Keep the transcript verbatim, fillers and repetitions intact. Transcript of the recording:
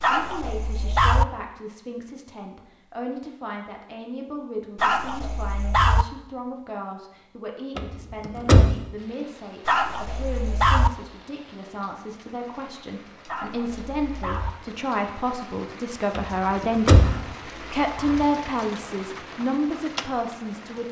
Arthur later should stroll back to the Sphinx's tent, only to find that amiable Riddle deceased by an impatient throng of girls who were eager to spend their money for the mere sake of hearing the Sphinx's ridiculous answers to their question, and incidentally to try if possible to discover her identity. Kept in their palaces, numbers of persons to a